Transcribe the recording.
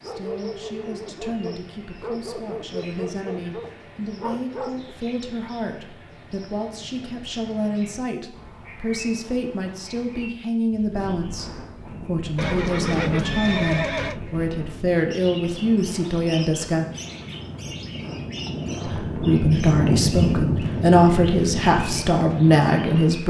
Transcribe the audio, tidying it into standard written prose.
Still, she was determined to keep a close watch over his enemy, and a vague hope filled her heart that whilst she kept Chauvelin in sight, Percy's fate might still be hanging in the balance. Fortunately, there's not much harm done, or it had fared ill with you, Citoyen Desgas. Reuben had already spoken, and offered his half-starved nag and his